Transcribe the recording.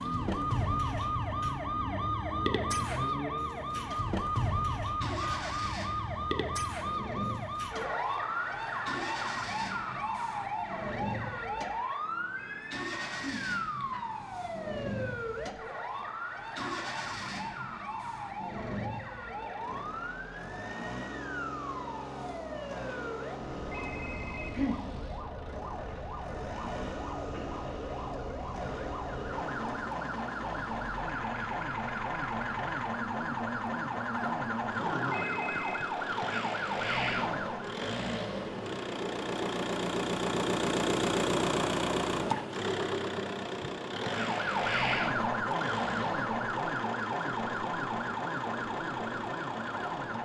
(no speech)